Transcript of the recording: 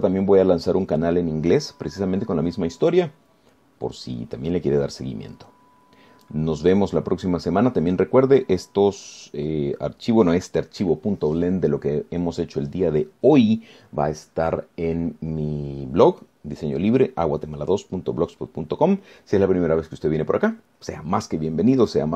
También voy a lanzar un canal en inglés, precisamente con la misma historia, por si también le quiere dar seguimiento. Nos vemos la próxima semana. También recuerde estos archivos, este archivo.blend de lo que hemos hecho el día de hoy va a estar en mi blog, Diseño Libre, aguatemala2.blogspot.com. Si es la primera vez que usted viene por acá, sea más que bienvenido, sea más